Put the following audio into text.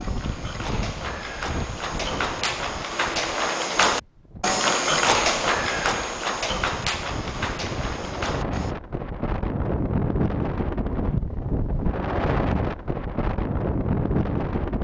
(no speech)